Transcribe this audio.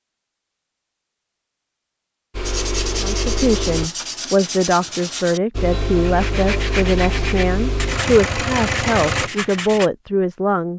Constitution, was the doctor's verdict as he left us for the next man, who was past help with a bullet through his lung.